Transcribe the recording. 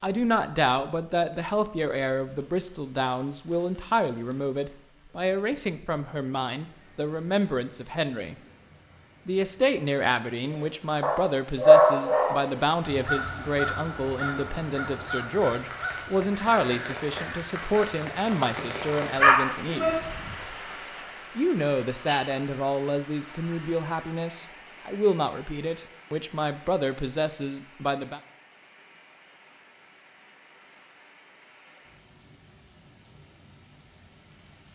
I do not doubt but that the healthier air of the Bristol Downs will entirely remove it, by erasing from her mind the remembrance of Henry. The estate near Aberdeen, which my brother possesses by the bounty of his great uncle independent of Sir George, was entirely sufficient to support him and my sister in elegance and ease. You know the sad end of all Leslie's connubial happiness. I will not repeat it, which my brother possesses by the bounty.